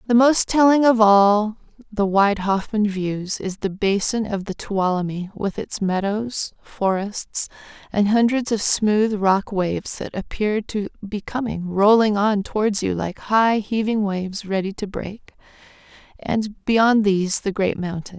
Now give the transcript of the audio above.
The most telling of all the Weid-Hoffmann views is the basin of the Tuolumne, with its meadows, forests, and hundreds of smooth rock waves that appear to be coming, rolling on towards you like high, heaving waves ready to break. And beyond these, the great mountain.